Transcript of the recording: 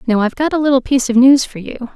Now I've got a little piece of news for you.